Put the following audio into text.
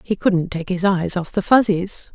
He couldn't take his eyes off the fuzzies.